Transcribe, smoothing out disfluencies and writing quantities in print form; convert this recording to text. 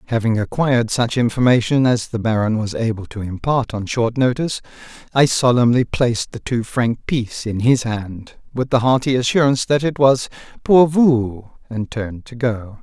Having acquired such information as the Baron was able to impart on short notice, I solemnly placed the 2-franc piece in his hand, with the hearty assurance that it was pour vous, and turned to go.